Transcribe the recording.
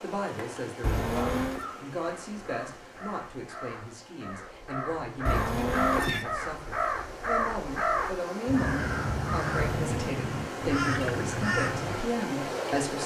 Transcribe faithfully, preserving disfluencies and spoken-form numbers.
The Bible says there is a God, and God sees best not to explain his schemes and why he makes people suffer. For a moment, but only a moment, Arkwright hesitated. Then he rose and went to the piano. As for